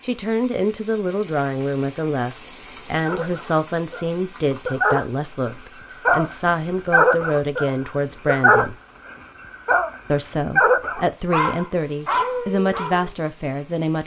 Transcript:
She turned into the little drawing room at the left, and, herself unseen, did take that last look, and saw him go up the road again towards Brandon. Or so, at 3 and 30, is a much vaster affair than a much